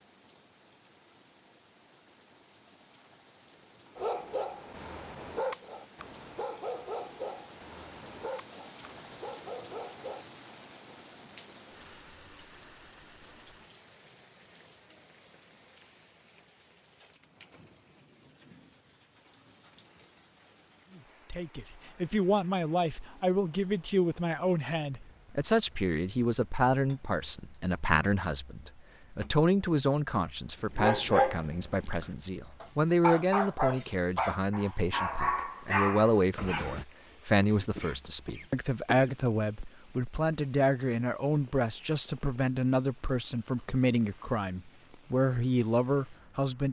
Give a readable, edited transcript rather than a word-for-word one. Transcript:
Take it. If you want my life, I will give it to you with my own hand. At such period he was a pattern parson and a pattern husband, atoning to his own conscience for past shortcomings by present zeal. When they were again in the pony carriage behind the impatient Puck, and were well away from the door, Fanny was the first to speak. Agatha Webb would plant a dagger in her own breast just to prevent another person from committing a crime, were he lover, husband,